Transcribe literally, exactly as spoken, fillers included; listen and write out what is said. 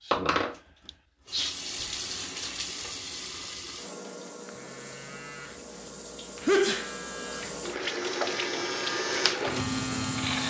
So.